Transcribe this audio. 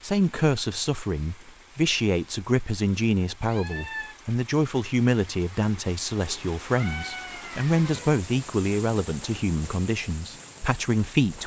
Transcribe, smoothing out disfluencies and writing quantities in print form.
same curse of suffering vitiates Agrippa's ingenious parable and the joyful humility of Dante's celestial friends, and renders both equally irrelevant to human conditions. Pattering feet